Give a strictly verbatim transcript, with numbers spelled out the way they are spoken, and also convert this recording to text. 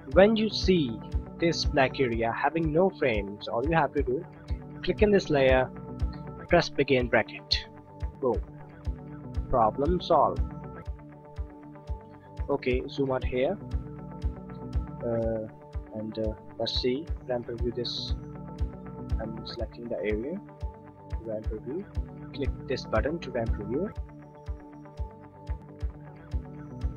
When you see this black area having no frames, all you have to do, click in this layer, press begin bracket. Boom. Problem solved. Okay, zoom out here, uh, and uh, let's see, ramp preview this. I'm selecting the area, ramp preview, click this button to ramp preview.